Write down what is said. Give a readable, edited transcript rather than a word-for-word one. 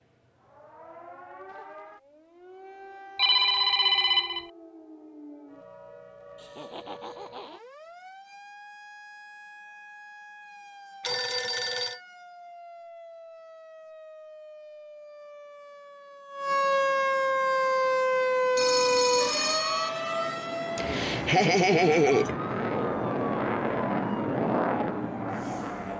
(no speech)